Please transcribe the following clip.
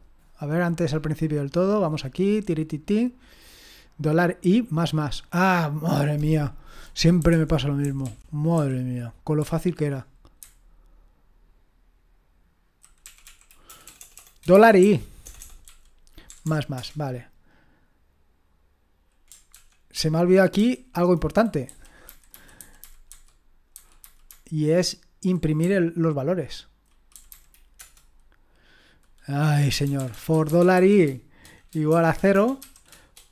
A ver, antes al principio del todo, vamos aquí, tirititi, $i más. ¡Ah, madre mía! Siempre me pasa lo mismo. Madre mía, con lo fácil que era. $i más, vale. Se me ha olvidado aquí algo importante. Y es imprimir los valores. Ay, señor. For $i igual a 0.